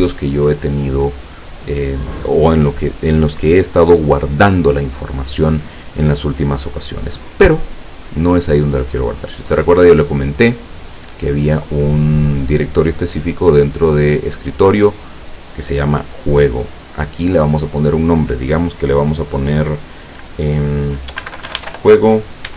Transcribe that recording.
que yo he tenido o en los que he estado guardando la información en las últimas ocasiones, pero no es ahí donde lo quiero guardar. Si usted recuerda, yo le comenté que había un directorio específico dentro de escritorio que se llama juego. Aquí le vamos a poner un nombre, digamos que le vamos a poner juego